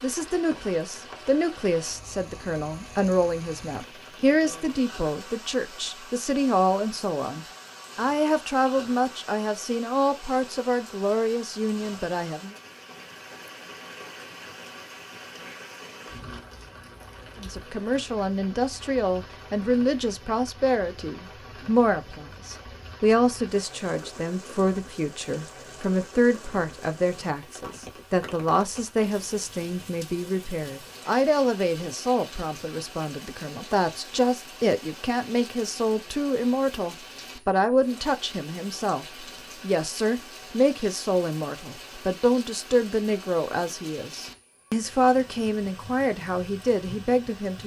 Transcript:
"This is the nucleus, said the colonel, unrolling his map. "Here is the depot, the church, the city hall, and so on. I have traveled much, I have seen all parts of our glorious Union, but I have..." Of commercial and industrial and religious prosperity. More applause. We also discharge them for the future from a third part of their taxes, that the losses they have sustained may be repaired. "I'd elevate his soul," promptly responded the colonel. "That's just it. You can't make his soul too immortal. But I wouldn't touch him himself." "Yes, sir, make his soul immortal, but don't disturb the Negro as he is." His father came and inquired how he did. He begged of him to